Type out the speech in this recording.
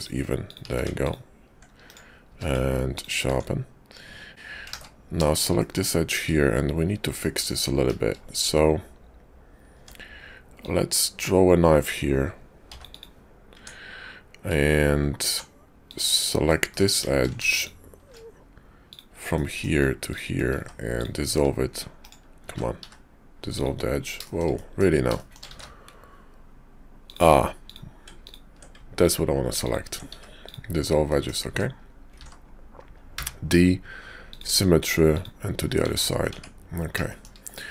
even. There you go. And sharpen. Now select this edge here, and we need to fix this a little bit. So let's draw a knife here and select this edge from here to here and dissolve it. Come on, dissolve the edge. Whoa, really now? Ah, that's what I want to select. Dissolve edges, okay? D, symmetry, and to the other side. Okay.